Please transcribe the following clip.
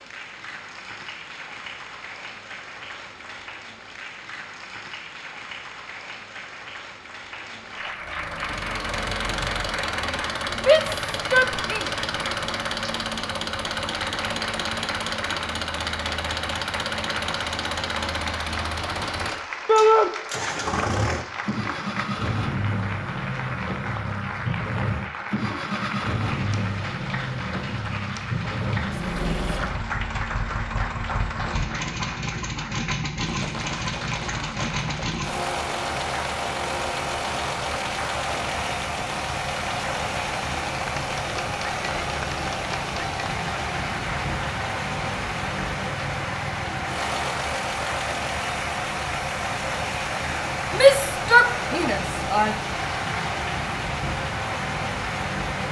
Mr. Penis.